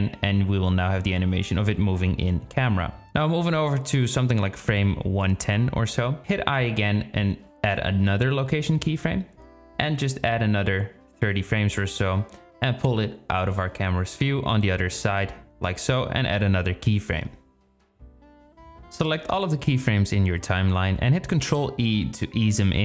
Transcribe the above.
and we will now have the animation of it moving in camera. Now moving over to something like frame 110 or so, hit I again and add another location keyframe and just add another 30 frames or so and pull it out of our camera's view on the other side like so and add another keyframe. Select all of the keyframes in your timeline and hit Ctrl E to ease them in.